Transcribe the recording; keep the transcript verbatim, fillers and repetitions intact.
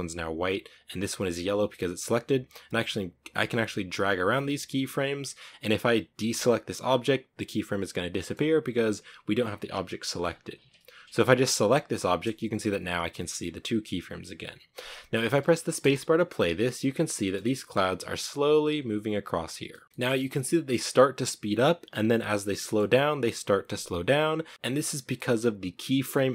one's now white, and this one is yellow because it's selected. And actually, I can actually drag around these keyframes, and if I deselect this object, the keyframe is going to disappear because we don't have the object selected. So if I just select this object, you can see that now I can see the two keyframes again. Now if I press the spacebar to play this, you can see that these clouds are slowly moving across here. Now you can see that they start to speed up, and then as they slow down, they start to slow down, and this is because of the keyframe